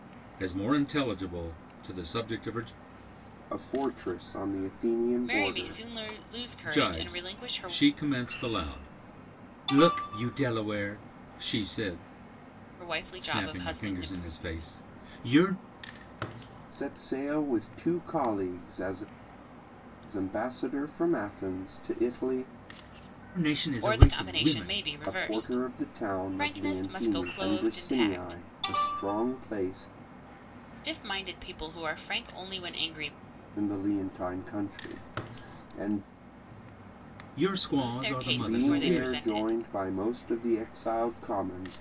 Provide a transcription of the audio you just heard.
as more intelligible to the subject of her... A fortress on the Athenian border. Mary may soon lose courage and relinquish her... She commenced aloud. Look, you Delaware, she said, her wifely job snapping her fingers in his face. You're... Set sail with 2 colleagues as ambassador from Athens to Italy. Our nation is or a the race combination of may be reversed. A quarter of the town Frankness of must go clothed intact. A strong place. Stiff-minded people who are frank only when angry. In the Leontine country. And your squaws are the mothers of tears. Joined by most of the exiled commons